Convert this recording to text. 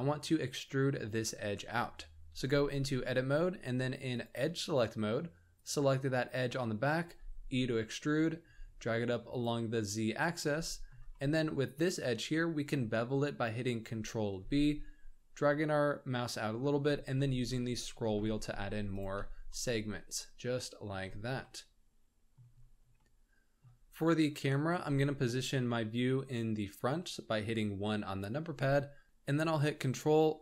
I want to extrude this edge out. So go into edit mode, and then in edge select mode, select that edge on the back, E to extrude, drag it up along the Z axis, and then with this edge here, we can bevel it by hitting Control B, dragging our mouse out a little bit, and then using the scroll wheel to add in more segments, just like that. For the camera, I'm going to position my view in the front by hitting 1 on the number pad, and then I'll hit Control